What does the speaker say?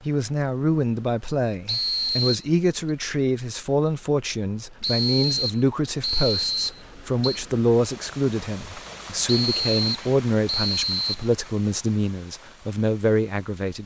He was now ruined by play, and was eager to retrieve his fallen fortunes by means of lucrative posts from which the laws excluded him. This soon became an ordinary punishment for political misdemeanours of no very aggravated character.